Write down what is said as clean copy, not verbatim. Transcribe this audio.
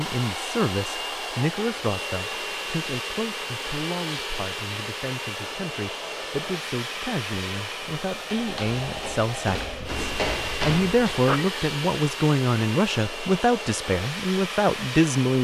In his service, Nicholas Rothfeld took a close and prolonged part in the defense of his country, but did so casually, without any aim at self-sacrifice. And he therefore looked at what was going on in Russia without despair and without dismally